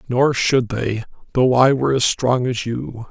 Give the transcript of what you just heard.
nor should they, though I were as strong as you.